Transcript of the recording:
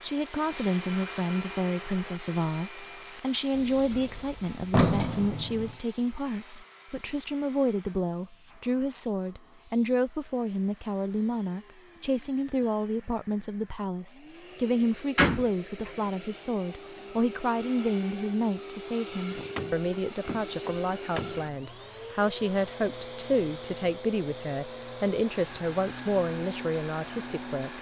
She had confidence in her friend the Fairy Princess of Oz, and she enjoyed the excitement of the events in which she was taking part. But Tristram avoided the blow, drew his sword, and drove before him the cowardly monarch, chasing him through all the apartments of the palace, giving him frequent blows with the flat of his sword, while he cried in vain to his knights to save him. Her immediate departure from Leichardt's Land, how she had hoped, too, to take Biddy with her, and interest her once more in literary and artistic work,